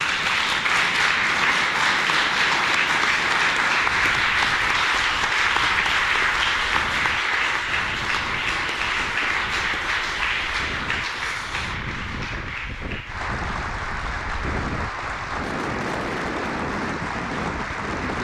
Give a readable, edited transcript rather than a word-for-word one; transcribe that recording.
(no speech)